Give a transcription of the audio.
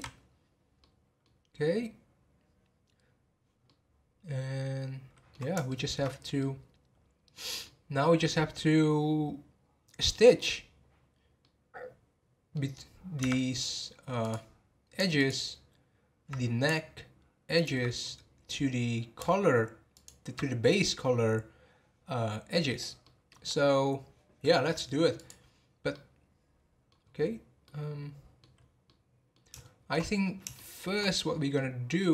Okay. And yeah, we just have to, now we just have to stitch these edges, the neck edges to the color, to the base color edges. So yeah, let's do it. But okay, I think first what we're gonna do